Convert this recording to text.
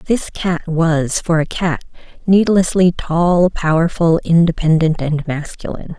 This cat was, for a cat, needlessly tall, powerful, independent, and masculine.